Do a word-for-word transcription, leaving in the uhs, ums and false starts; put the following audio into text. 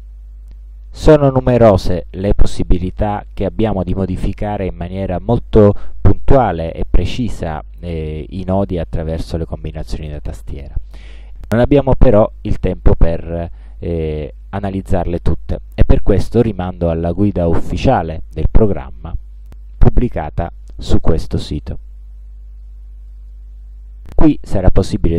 Sono numerose le possibilità che abbiamo di modificare in maniera molto puntuale e precisa eh, i nodi attraverso le combinazioni da tastiera. Non abbiamo però il tempo per eh, analizzarle tutte e per questo rimando alla guida ufficiale del programma pubblicata su questo sito. Qui sarà possibile